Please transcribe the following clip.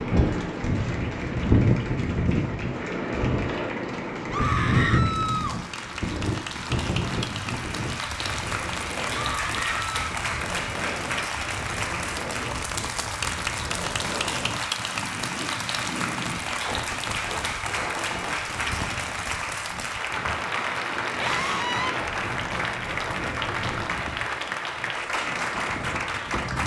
(no speech)